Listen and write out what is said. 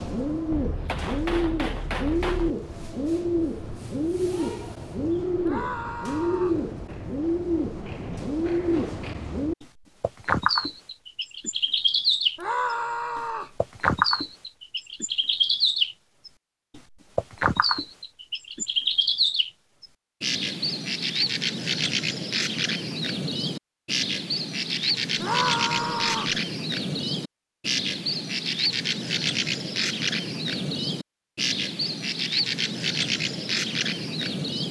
(no speech)